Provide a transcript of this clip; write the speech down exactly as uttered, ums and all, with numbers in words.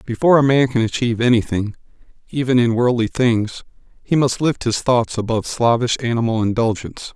Before a man can achieve anything, even in worldly things, he must lift his thoughts above slavish animal indulgence.